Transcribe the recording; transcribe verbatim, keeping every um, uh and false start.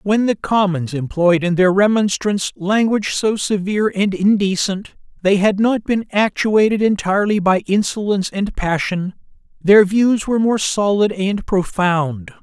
when the Commons employed in their remonstrance language so severe and indecent, they had not been actuated entirely by insolence and passion. Their views were more solid and profound.